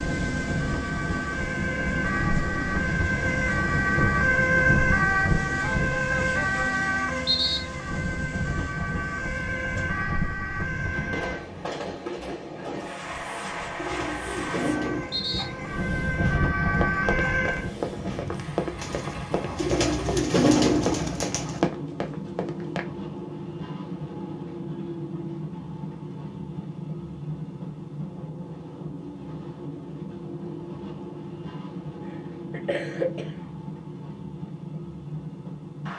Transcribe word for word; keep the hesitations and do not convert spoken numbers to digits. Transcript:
(no speech)